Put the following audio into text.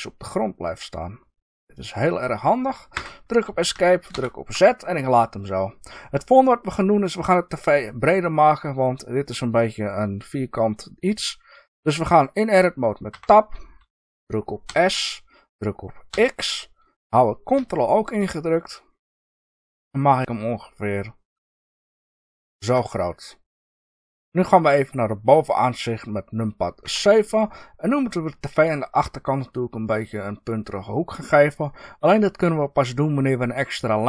op de grond blijft staan. Dit is heel erg handig. Druk op Escape, druk op Z en ik laat hem zo. Het volgende wat we gaan doen is, we gaan het tv breder maken, want dit is een beetje een vierkant iets. Dus we gaan in edit mode met tab, druk op S, druk op X, hou ik Ctrl ook ingedrukt. Dan maak ik hem ongeveer zo groot. Nu gaan we even naar het bovenaanzicht met numpad 7. En nu moeten we de tv aan de achterkant natuurlijk een beetje een punterige hoek gaan geven. Alleen dat kunnen we pas doen wanneer we een extra